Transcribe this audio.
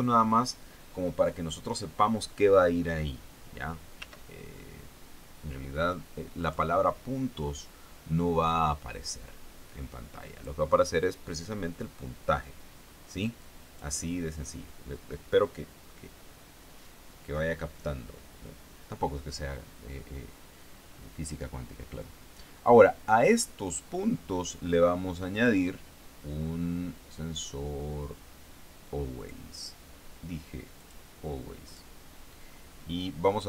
nada más como para que nosotros sepamos qué va a ir ahí, ¿ya? En realidad la palabra puntos no va a aparecer en pantalla. Lo que va a aparecer es precisamente el puntaje, ¿sí? Así de sencillo. Espero que vaya captando. Tampoco es que sea física cuántica, claro. Ahora, a estos puntos le vamos a añadir un sensor always. Dije always. Y vamos